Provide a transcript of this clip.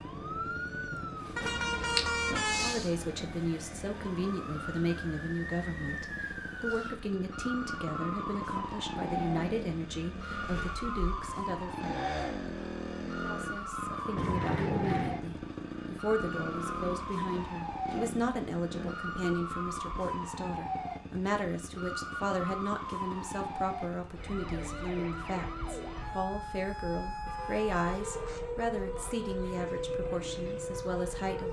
Holidays which had been used so conveniently for the making of a new government, the work of getting a team together had been accomplished by the united energy of the two dukes and other friends. The process of thinking about it immediately, before the door was closed behind her. She was not an eligible companion for Mr. Wharton's daughter, a matter as to which the father had not given himself proper opportunities of learning the facts. Tall, fair girl, with gray eyes, rather exceeding the average proportions, as well as height of